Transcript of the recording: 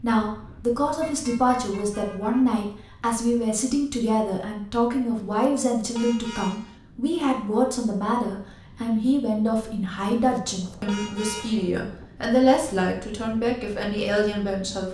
Now, the cause of his departure was that one night, as we were sitting together and talking of wives and children to come, we had words on the matter, and he went off in high dudgeon. The speedier, and the less like to turn back if any alien venture